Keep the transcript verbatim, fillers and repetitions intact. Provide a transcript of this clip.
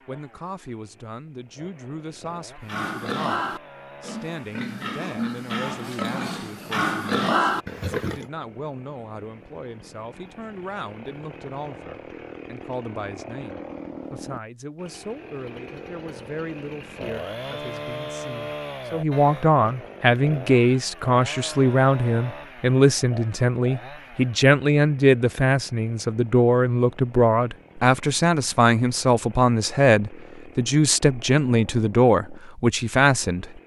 When the coffee was done, the Jew drew the saucepan to the mouth, standing then in a resolute attitude for a few minutes. As he did not well know how to employ himself, he turned round and looked at Oliver, and called him by his name. Besides, it was so early that there was very little fear of his being seen. So he walked on, having gazed cautiously round him, and listened intently. He gently undid the fastenings of the door and looked abroad. After satisfying himself upon this head, the Jew stepped gently to the door, which he fastened,